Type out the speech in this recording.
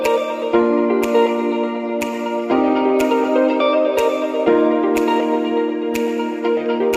(no speech)